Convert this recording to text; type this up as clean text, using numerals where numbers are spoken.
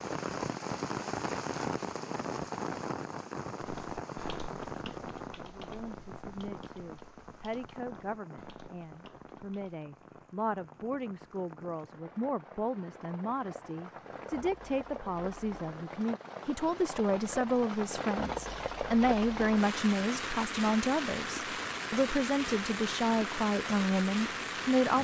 They were willing to submit to petticoat government and permit a lot of boarding school girls with more boldness than modesty to dictate the policies of the community. He told the story to several of his friends, and they, very much amazed, passed it on to others. They were presented to the shy, quiet young woman, and they'd